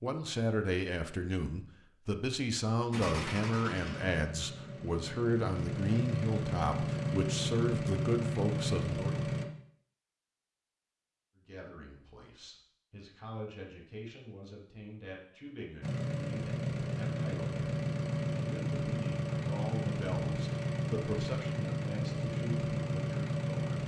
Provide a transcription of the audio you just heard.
One Saturday afternoon, the busy sound of hammer and adze was heard on the green hilltop which served the good folks of North gathering place. His college education was obtained at Tübingen and Heidelberg. Amid the ringing of all the bells, the procession advanced to the church door.